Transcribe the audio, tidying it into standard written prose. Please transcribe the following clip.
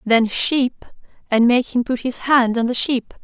then sheep, and make him put his hand on the sheep,